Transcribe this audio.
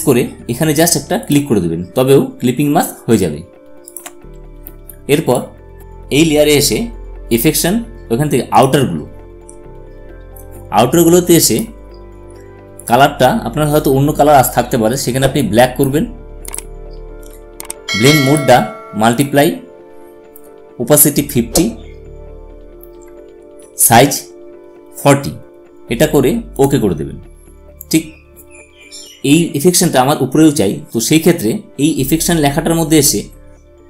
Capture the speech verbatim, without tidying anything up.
করে এখানে জাস্ট একটা ক্লিক করে দেবেন, তবেও ক্লিপিং মাস্ক হয়ে যাবে। এরপর এই লেয়ারে এসে ইফেকশন, ওখান থেকে আউটার গ্লো, আউটার গ্লোতে এসে কালারটা আপনার হয়তো অন্য কালার আজ থাকতে পারে, সেখানে আপনি ব্ল্যাক করবেন। Blend মোডটা multiply, opacity fifty, size forty, এটা করে ওকে করে দেবেন। ঠিক এই ইফেকশনটা আমার উপরেও চাই, তো সেই ক্ষেত্রে এই ইফেকশন লেখাটার মধ্যে এসে